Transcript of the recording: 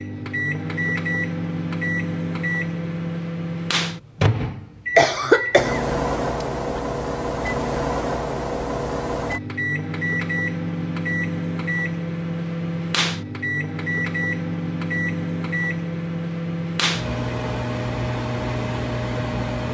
(no speech)